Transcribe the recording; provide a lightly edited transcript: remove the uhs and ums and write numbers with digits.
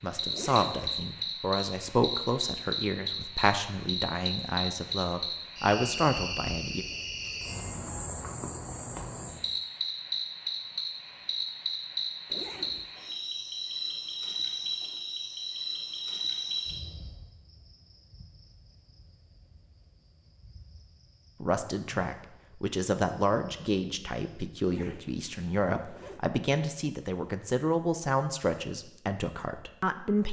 must have sobbed, I think, for as I spoke close at her ears with passionately dying eyes of love, I was startled by an evil. Rusted track, which is of that large gauge type peculiar to Eastern Europe. I began to see that there were considerable sound stretches and took heart. Not been